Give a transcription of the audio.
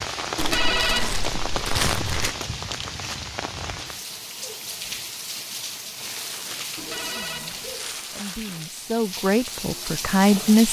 I'm being so grateful for kindness